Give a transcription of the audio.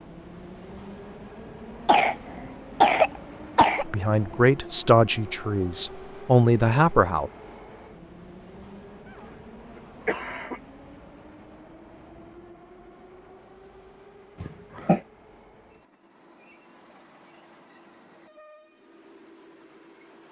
behind great stodgy trees. Only the Happer House.